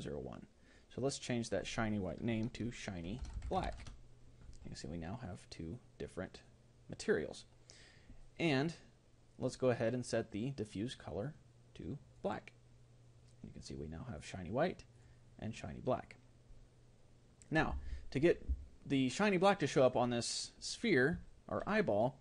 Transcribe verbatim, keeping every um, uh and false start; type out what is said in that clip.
zero one. So let's change that shiny white name to shiny black. You can see we now have two different materials. And let's go ahead and set the diffuse color to black. You can see we now have shiny white and shiny black. Now, to get the shiny black to show up on this sphere or eyeball,